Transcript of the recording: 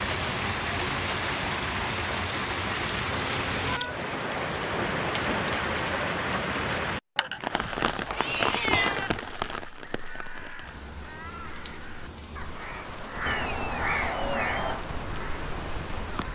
(no speech)